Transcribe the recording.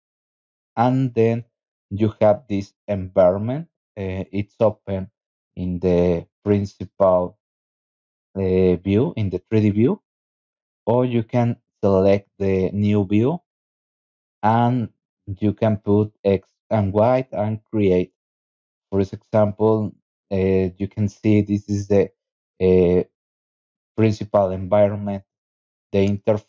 and then you have this environment. It's open in the principal view, in the 3D view, or you can select the new view and you can put X and Y and create. For example, you can see this is the principal environment, the interface